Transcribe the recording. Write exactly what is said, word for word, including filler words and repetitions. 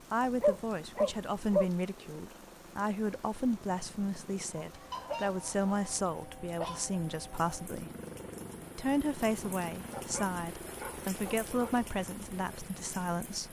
I with the voice which had often been ridiculed, I who had often blasphemously said that I would sell my soul to be able to sing just passably, turned her face away, sighed, and forgetful of my presence lapsed into silence.